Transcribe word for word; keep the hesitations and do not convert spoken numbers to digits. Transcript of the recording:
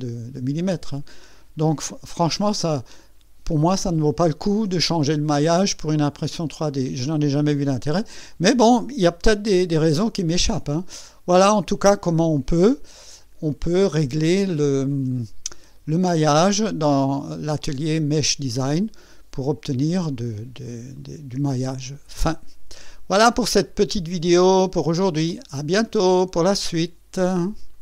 de, de millimètres. Hein. Donc franchement, ça, pour moi, ça ne vaut pas le coup de changer le maillage pour une impression trois D. Je n'en ai jamais vu l'intérêt. Mais bon, il y a peut-être des, des raisons qui m'échappent. Hein. Voilà en tout cas comment on peut, on peut régler le, le maillage dans l'atelier Mesh Design pour obtenir de, de, de, du maillage fin. Voilà pour cette petite vidéo pour aujourd'hui. À bientôt pour la suite.